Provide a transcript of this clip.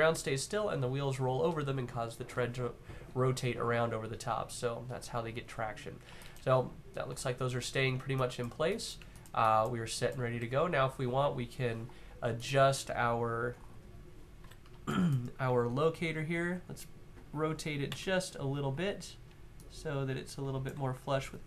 ground stays still and the wheels roll over them and cause the tread to rotate around over the top. So that's how they get traction. So that looks like those are staying pretty much in place. We are set and ready to go. Now if we want, we can adjust our our locator here. Let's rotate it just a little bit so that it's a little bit more flush with